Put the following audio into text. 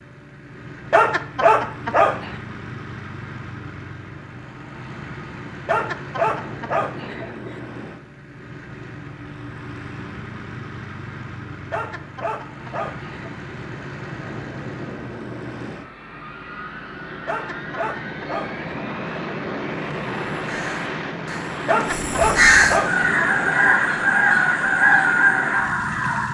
(no speech)